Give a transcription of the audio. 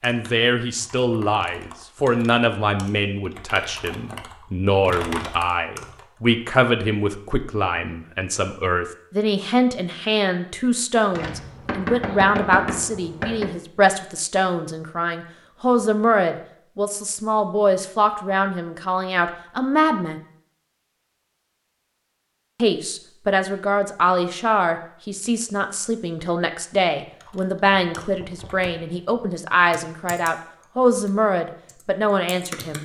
And there he still lies, for none of my men would touch him, nor would I. We covered him with quicklime and some earth. Then he hent in hand 2 stones, and went round about the city, beating his breast with the stones, and crying, Ho Zimmurid, whilst the small boys flocked round him, calling out, A madman! But as regards Ali Shar, he ceased not sleeping till next day, when the bang cleared his brain, and he opened his eyes and cried out, Ho Zimmurid, but no one answered him.